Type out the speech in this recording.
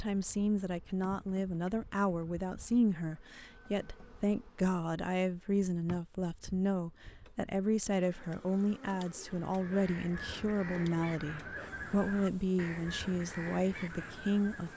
sometimes seems that I cannot live another hour without seeing her, yet, thank God, I have reason enough left to know that every sight of her only adds to an already incurable malady. What will it be when she is the wife of the King of